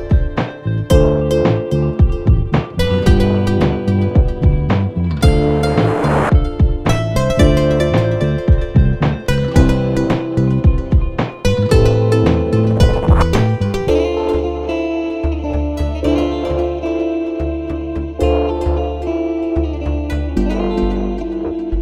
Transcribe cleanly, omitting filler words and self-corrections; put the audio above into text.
(no speech)